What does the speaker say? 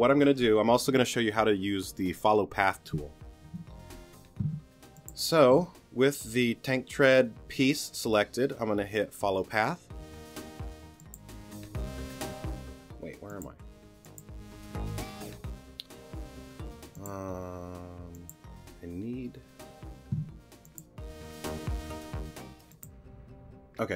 what I'm going to do, I'm also going to show you how to use the follow path tool. So with the tank tread piece selected, I'm going to hit follow path. Wait, where am I? I need... Okay,